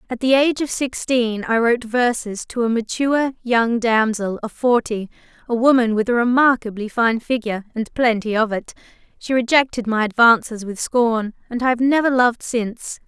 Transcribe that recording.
At the age of 16, I wrote verses to a mature young damsel of 40, a woman with a remarkably fine figure and plenty of it. She rejected my advances with scorn, and I have never loved since.